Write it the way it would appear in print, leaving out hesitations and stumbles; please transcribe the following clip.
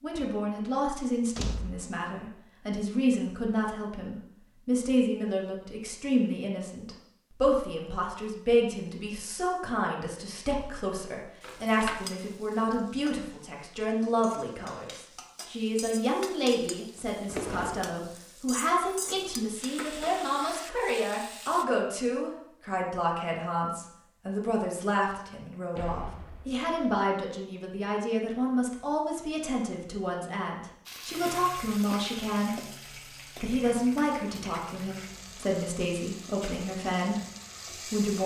Winterbourne had lost his instinct in this matter, and his reason could not help him. Miss Daisy Miller looked extremely innocent. Both the impostors begged him to be so kind as to step closer and asked them if it were not a beautiful texture and lovely colours. "She is a young lady," said Mrs. Costello, "who has an intimacy with her mamma's courier." "I'll go too," cried Blockhead Hans, and the brothers laughed at him and rode off. He had imbibed at Geneva the idea that one must always be attentive to one's aunt. She will talk to him all she can. "But he doesn't like her to talk to him," said Miss Daisy, opening her fan. Winterbourne